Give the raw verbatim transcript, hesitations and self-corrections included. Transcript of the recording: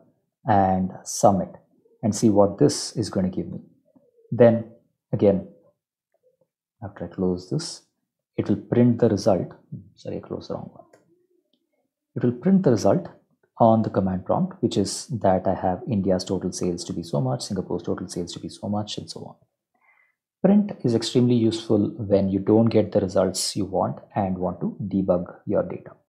and sum it and see what this is going to give me. Then again, after I close this, it will print the result. Sorry, I closed the wrong one. It will print the result on the command prompt, which is that I have India's total sales to be so much, Singapore's total sales to be so much, and so on. Print is extremely useful when you don't get the results you want and want to debug your data.